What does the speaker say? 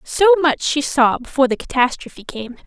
So much she saw before the catastrophe came.